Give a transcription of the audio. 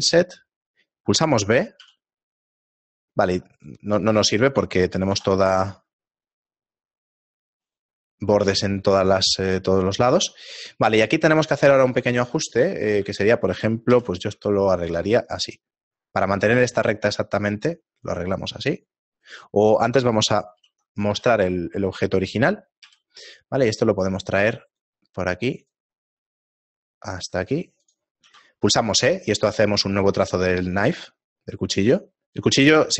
set, pulsamos B. Vale, no nos sirve porque tenemos bordes en todos los lados. Vale, y aquí tenemos que hacer ahora un pequeño ajuste, que sería, por ejemplo, pues yo esto lo arreglaría así. Para mantener esta recta exactamente, lo arreglamos así. O antes vamos a mostrar el objeto original. Vale, y esto lo podemos traer por aquí hasta aquí. Pulsamos E y esto hacemos un nuevo trazo del knife, del cuchillo. El cuchillo